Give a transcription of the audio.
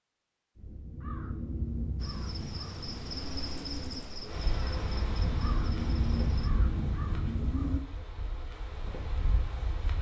(no speech)